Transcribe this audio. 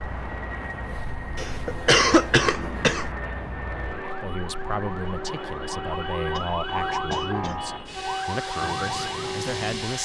Though he was probably meticulous about obeying all actual rules in a Congress, as there had been a